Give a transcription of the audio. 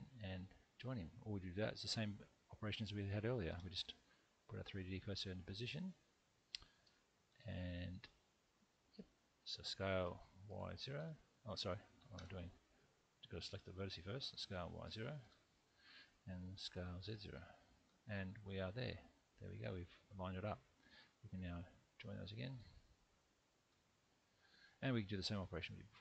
and join him. All we do that is the same operations we had earlier. We just put our 3D cursor into position, and so scale Y0. Oh, sorry, what am I doing? Just got to select the vertex first. Scale Y0 and scale Z0, and we are there. There we go. We've lined it up. We can now join those again, and we can do the same operation we did before.